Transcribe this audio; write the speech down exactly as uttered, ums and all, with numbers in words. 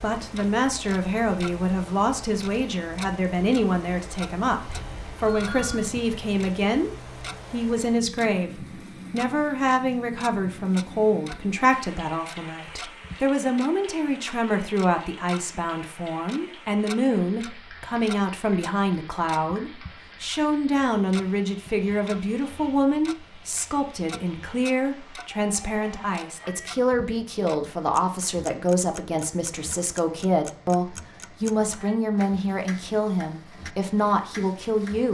But the master of Harrowby would have lost his wager had there been anyone there to take him up. For when Christmas Eve came again, he was in his grave, never having recovered from the cold contracted that awful night. There was a momentary tremor throughout the ice-bound form, and the moon, coming out from behind a cloud, shone down on the rigid figure of a beautiful woman sculpted in clear, transparent ice. It's kill or be killed for the officer that goes up against Mister Cisco Kid. Well, you must bring your men here and kill him. If not, he will kill you.